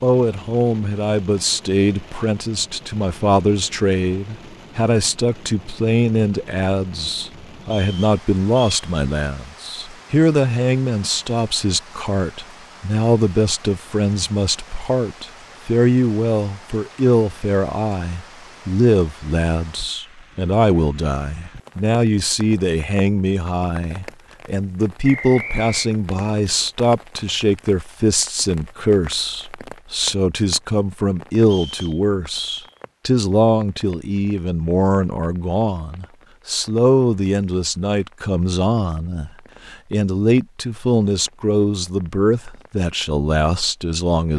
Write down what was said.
Oh, at home had I but stayed, prenticed to my father's trade, had I stuck to plain and adze, I had not been lost, my lads. Here the hangman stops his cart, now the best of friends must part. Fare you well, for ill fare I. Live, lads, and I will die. Now you see they hang me high, and the people passing by stop to shake their fists and curse. So 'tis come from ill to worse. 'Tis long till eve and morn are gone. Slow the endless night comes on, and late to fullness grows the birth that shall last as long as